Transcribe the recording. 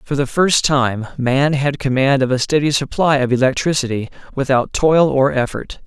For the first time, man had command of a steady supply of electricity without toil or effort.